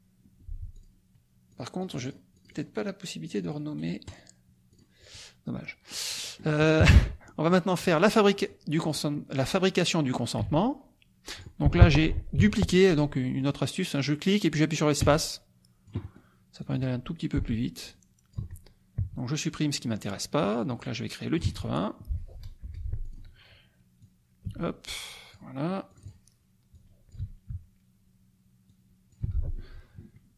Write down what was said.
Par contre, je n'ai peut-être pas la possibilité de renommer. Dommage. On va maintenant faire la fabrication du consentement. Donc là, j'ai dupliqué, donc une autre astuce, hein, je clique et puis j'appuie sur l'espace. Ça permet d'aller un tout petit peu plus vite. Donc je supprime ce qui ne m'intéresse pas. Donc là, je vais créer le titre 1. Hop, voilà.